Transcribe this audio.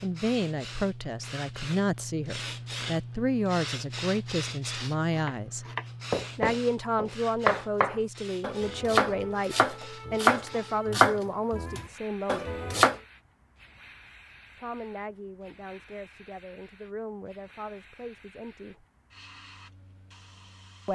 In vain I protest that I could not see her. That 3 yards is a great distance to my eyes. Maggie and Tom threw on their clothes hastily in the chill gray light and reached their father's room almost at the same moment. Tom and Maggie went downstairs together into the room where their father's place was empty.